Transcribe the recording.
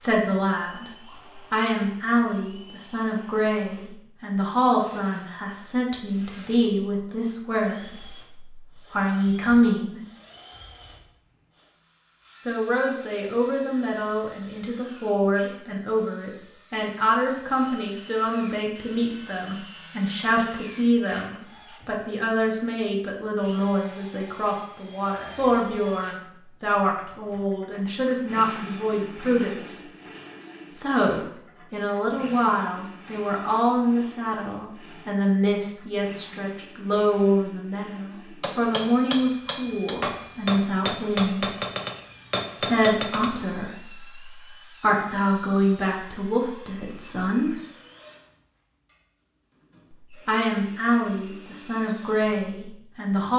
said the lad. "I am Ali, the son of Gray, and the Hall Sun hath sent me to thee with this word. Are ye coming?" So rode they over the meadow and into the ford and over it, and Otter's company stood on the bank to meet them, and shouted to see them. But the others made but little noise as they crossed the water. "Thorbjorn, thou art old, and shouldest not be void of prudence." So, in a little while, they were all in the saddle, and the mist yet stretched low over the meadow, for the morning was cool and without wind. Said Otter, "Art thou going back to Wulstead, son?" "I am Ali, the son of Gray, and the